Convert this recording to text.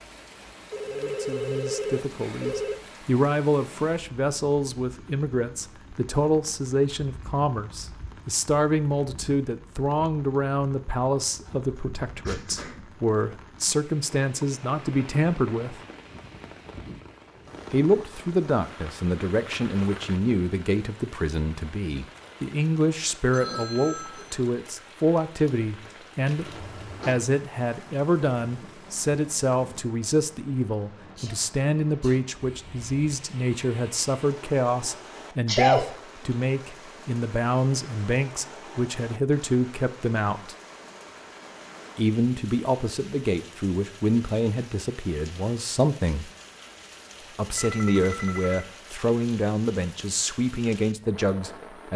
These difficulties. The arrival of fresh vessels with immigrants, the total cessation of commerce, the starving multitude that thronged around the palace of the protectorate were circumstances not to be tampered with. He looked through the darkness in the direction in which he knew the gate of the prison to be. The English spirit awoke to its full activity and, as it had ever done, set itself to resist the evil and to stand in the breach which diseased nature had suffered chaos and death to make in the bounds and banks which had hitherto kept them out. Even to be opposite the gate through which Gwynplaine had disappeared was something. Upsetting the earthenware, throwing down the benches, sweeping against the jugs,